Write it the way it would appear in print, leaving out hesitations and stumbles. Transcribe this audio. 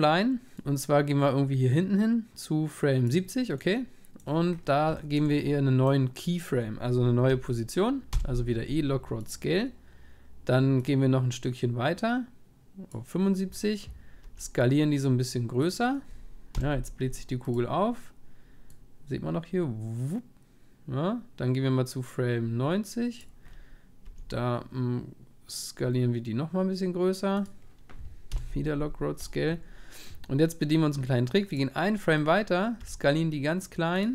Line. Und zwar gehen wir irgendwie hier hinten hin zu Frame 70, okay. Und da geben wir eher einen neuen Keyframe, also eine neue Position. Also wieder Lockrod Scale. Dann gehen wir noch ein Stückchen weiter auf 75. Skalieren die so ein bisschen größer. Ja, jetzt bläht sich die Kugel auf. Sieht man noch hier. Ja, dann gehen wir mal zu Frame 90. Da skalieren wir die nochmal ein bisschen größer. Wieder Lockrod Scale. Und jetzt bedienen wir uns einen kleinen Trick. Wir gehen einen Frame weiter, skalieren die ganz klein.